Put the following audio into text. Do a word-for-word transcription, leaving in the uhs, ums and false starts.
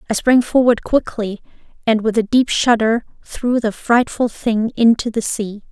I sprang forward quickly, and with a deep shudder threw the frightful thing into the sea.